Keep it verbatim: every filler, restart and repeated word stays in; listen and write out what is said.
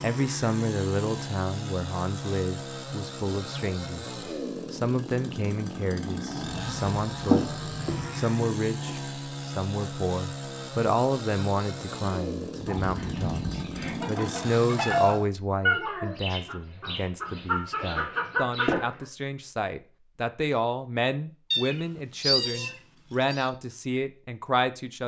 Every summer the little town where Hans lived was full of strangers. Some of them came in carriages, some on foot, some were rich, some were poor, but all of them wanted to climb to the mountain tops, where the snows are always white and dazzling against the blue sky. Astonished at the strange sight, that they all, men, women, and children, ran out to see it and cried to each other,